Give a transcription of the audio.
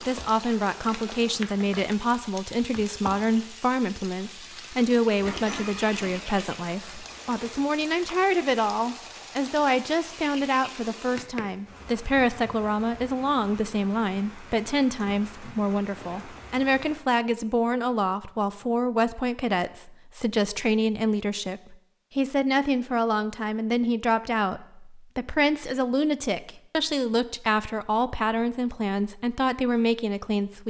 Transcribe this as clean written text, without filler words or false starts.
This often brought complications and made it impossible to introduce modern farm implements and do away with much of the drudgery of peasant life. Oh, this morning I'm tired of it all, as though I just found it out for the first time. This paracyclorama is along the same line, but 10 times more wonderful. An American flag is borne aloft while 4 West Point cadets suggest training and leadership. He said nothing for a long time, and then he dropped out. The prince is a lunatic. He especially looked after all patterns and plans and thought they were making a clean sweep.